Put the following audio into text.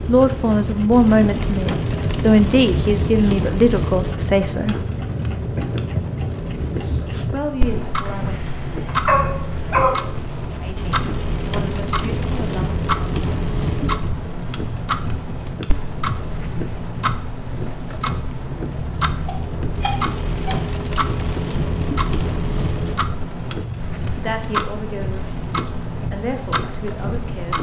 Lord Fawn is of more moment to me, though indeed he has given me but little cause to say so. 12 years before I went to sea, 18, one of the most beautiful and lovely times of my life. That he had altogether refused, and therefore, to his other cares